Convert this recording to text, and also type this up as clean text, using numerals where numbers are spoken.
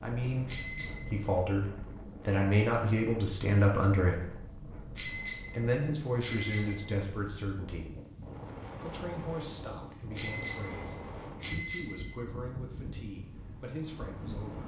"I mean," he faltered, "that I may not be able to stand up under it." And then his voice resumed its desperate certainty. The train horse stopped and began to graze. He too was quivering with fatigue, but his fright was over.